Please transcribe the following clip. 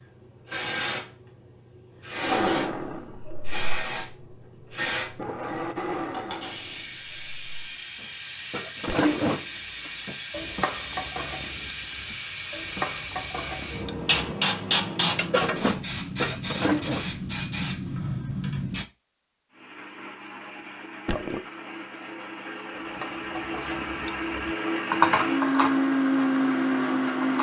(no speech)